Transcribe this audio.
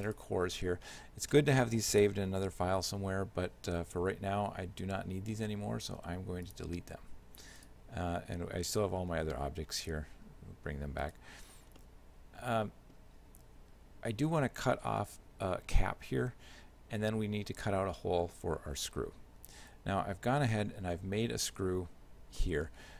cores here. It's good to have these saved in another file somewhere, but for right now I do not need these anymore, so I'm going to delete them. And I still have all my other objects here. I'll bring them back. I do want to cut off a cap here, and then we need to cut out a hole for our screw. Now I've gone ahead and I've made a screw here.